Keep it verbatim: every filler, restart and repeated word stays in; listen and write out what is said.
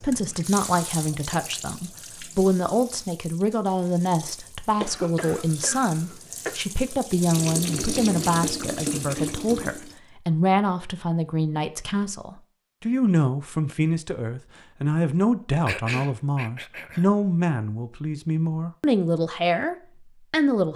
Princess did not like having to touch them, but when the old snake had wriggled out of the nest to bask a little in the sun, she picked up the young one and put them in a basket as the bird had told her, and ran off to find the Green Knight's castle. Do you know, from Venus to Earth, and I have no doubt on all of Mars, no man will please me more? Morning, little hare, and the little